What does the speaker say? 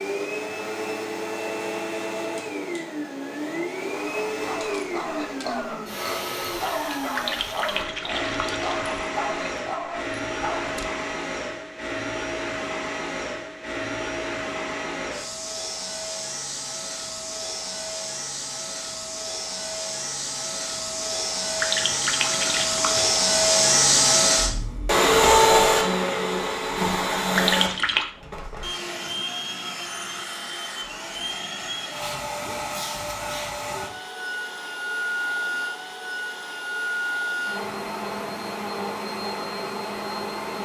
(no speech)